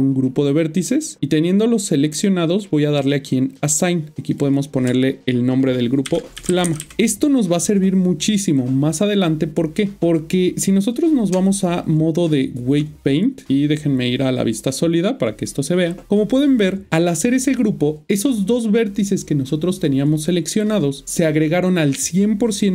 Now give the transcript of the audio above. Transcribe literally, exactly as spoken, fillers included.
un grupo de vértices y teniéndolos seleccionados voy a darle aquí en Assign. Aquí podemos ponerle el nombre del grupo Flama. Esto nos va a servir muchísimo más adelante. ¿Por qué? Porque si nosotros nos vamos a modo de Weight Paint y déjenme ir a la vista sólida para que esto se vea, como pueden ver, al hacer ese grupo, esos dos vértices que nosotros teníamos seleccionados se agregaron al cien por ciento